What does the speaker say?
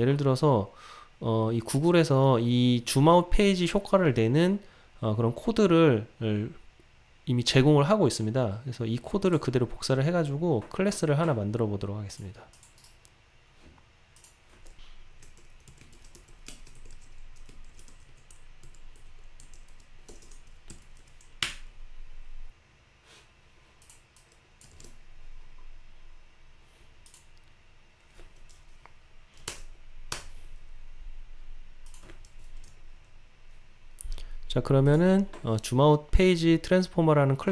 예를 들어서 이 구글에서 이 줌아웃 페이지 효과를 내는 그런 코드를 이미 제공을 하고 있습니다. 그래서 이 코드를 그대로 복사를 해가지고 클래스를 하나 만들어 보도록 하겠습니다. 자, 그러면은 줌아웃 페이지 트랜스포머라는